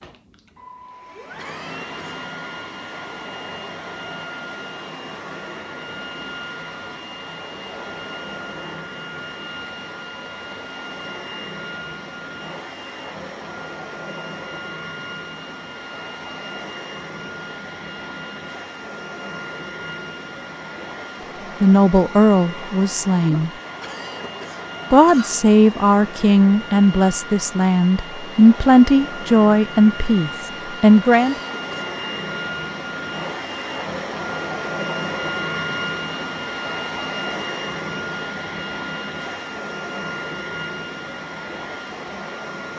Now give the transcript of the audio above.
The noble earl was slain. God save our king, and bless this land in plenty, joy, and peace, and grant